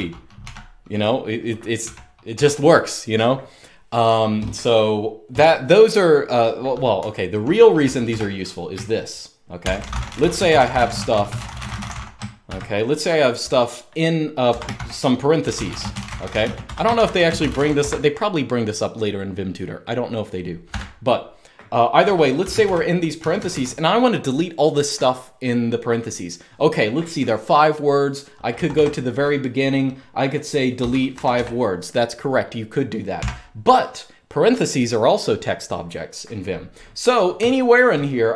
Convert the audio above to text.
you know, it just works, you know. So those are, well, okay, the real reason these are useful is this, okay? Let's say I have stuff, okay? Let's say I have stuff in some parentheses, okay? I don't know if they actually bring this, they probably bring this up later in Vim Tutor. I don't know if they do. But either way, let's say we're in these parentheses and I want to delete all this stuff in the parentheses. Okay, let's see, there are 5 words. I could go to the very beginning. I could say delete 5 words. That's correct, you could do that. But parentheses are also text objects in Vim. So anywhere in here,